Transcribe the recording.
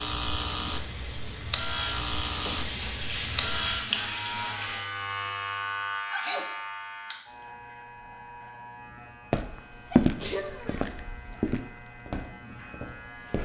Phew!